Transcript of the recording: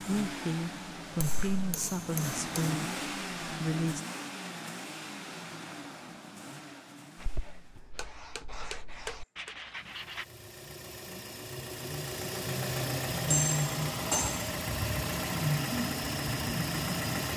Weekly Continuous Supplements Food released.